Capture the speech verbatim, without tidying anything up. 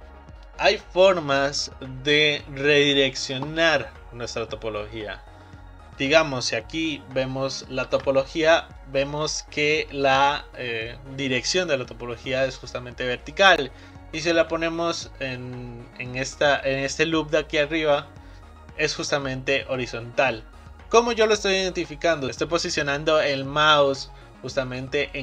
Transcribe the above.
hay formas de redireccionar nuestra topología. Digamos, si aquí vemos la topología, vemos que la eh, dirección de la topología es justamente vertical. Y si la ponemos en, en, esta, en este loop de aquí arriba, es justamente horizontal. ¿Cómo yo lo estoy identificando? Estoy posicionando el mouse justamente en